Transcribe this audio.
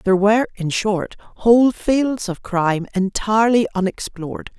There were, in short, whole fields of crime entirely unexplored,